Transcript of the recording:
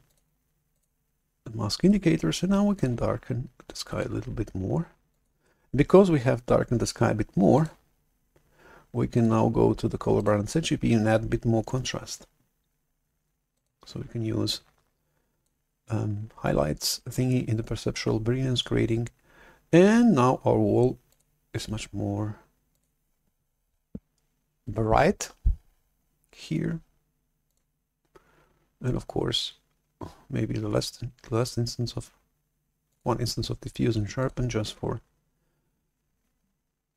the mask indicators, and now we can darken the sky a little bit more. Because we have darkened the sky a bit more, we can now go to the color balance HEP and add a bit more contrast. So we can use highlights thingy in the perceptual brilliance grading, and now our wall is much more bright here. And of course, maybe the last instance of one instance of diffuse and sharpen just for